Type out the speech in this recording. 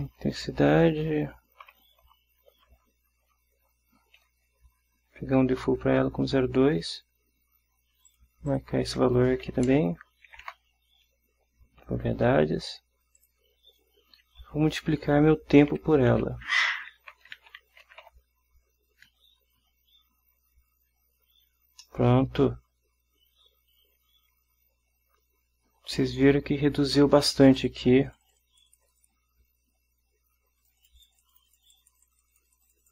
Intensidade. Pegar um default para ela com 0,2. Marcar esse valor aqui também. Propriedades. Vou multiplicar meu tempo por ela. Pronto. Vocês viram que reduziu bastante aqui.